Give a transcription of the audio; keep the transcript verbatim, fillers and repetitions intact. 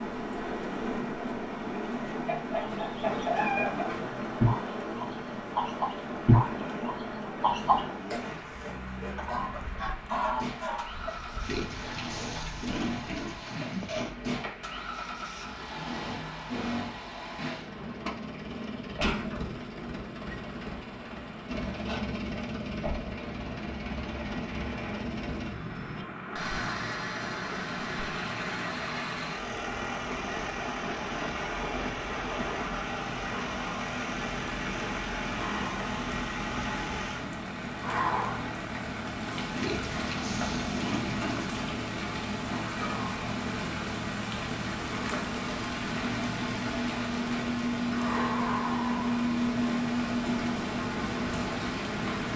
(no speech)